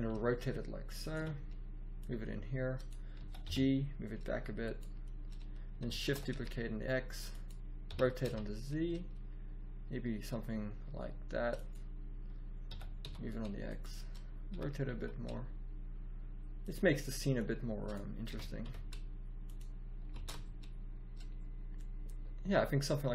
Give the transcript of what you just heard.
and rotate it like so. Move it in here. G, move it back a bit. Then shift duplicate in X, rotate on the Z, maybe something like that. Move it on the X, rotate a bit more. This makes the scene a bit more interesting. Yeah, I think something like